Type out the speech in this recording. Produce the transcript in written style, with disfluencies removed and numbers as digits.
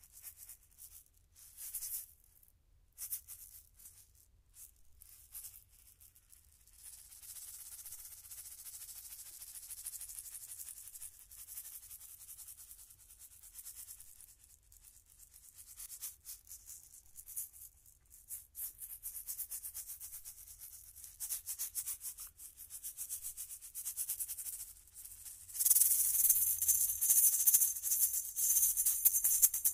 (no speech)